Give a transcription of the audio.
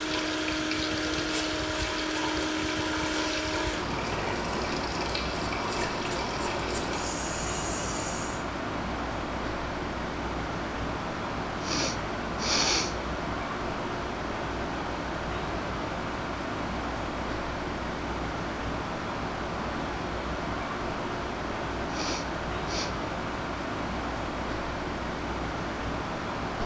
(no speech)